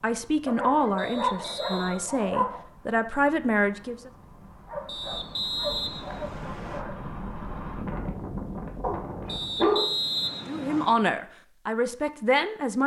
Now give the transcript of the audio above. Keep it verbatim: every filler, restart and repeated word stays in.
I speak in all our interests when I say that our private marriage gives us... Do him honor. I respect them as much